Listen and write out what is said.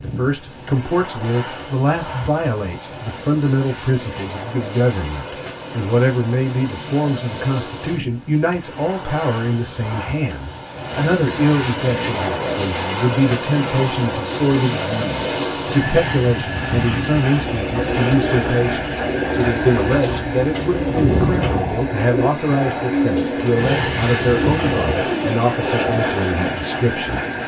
The first comports with, the last violates the fundamental principles of good government, and whatever may be the forms of the Constitution, unites all power in the same hands. Another ill effect of the equation would be the temptation to sordid greed, to peculation, and in some instances to usurpation. It has been alleged that it would have been preferable to have authorized the Senate to elect out of their own body an officer answering that description.